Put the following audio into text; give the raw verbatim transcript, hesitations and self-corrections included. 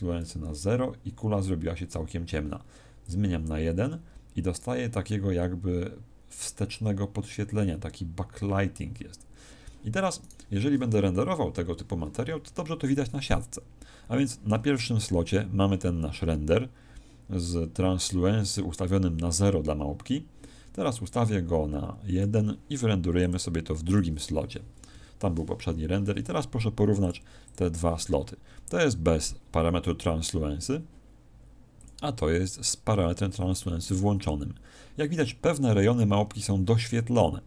dający na zero i kula zrobiła się całkiem ciemna. Zmieniam na jeden i dostaję takiego jakby wstecznego podświetlenia, taki backlighting jest. I teraz, jeżeli będę renderował tego typu materiał, to dobrze to widać na siatce. A więc na pierwszym slocie mamy ten nasz render z transluency ustawionym na zero dla małpki. Teraz ustawię go na jeden i wyrenderujemy sobie to w drugim slocie. Tam był poprzedni render i teraz proszę porównać te dwa sloty. To jest bez parametru transluency, a to jest z parametrem transluency włączonym. Jak widać, pewne rejony małpki są doświetlone.